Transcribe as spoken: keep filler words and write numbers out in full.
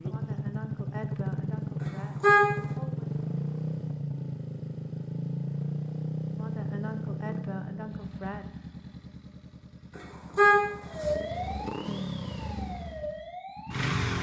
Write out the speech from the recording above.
and Uncle Edgar and Uncle Rex. Mother and Uncle Edgar and Uncle Fred.